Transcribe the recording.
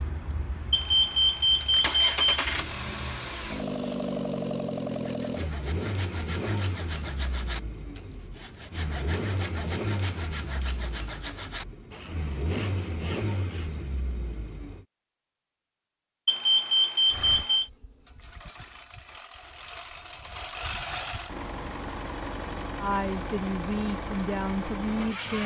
Eyes that you weep and down to leave